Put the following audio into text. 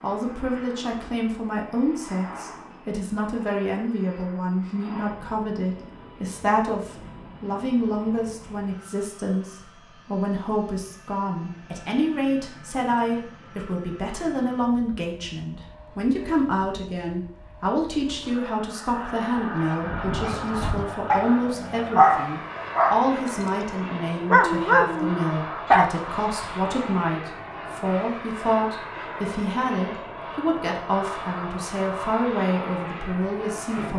All the privilege I claim for my own sex, it is not a very enviable one, need not covet it, is that of loving longest when existence or when hope is gone. At any rate, said I, it will be better than a long engagement. When you come out again, I will teach you how to stock the handmill, which is useful for almost everything, all his might and main to have the mill, let it cost what it might, for, he thought, if he had it, he would get off having to sail far away over the perilous sea for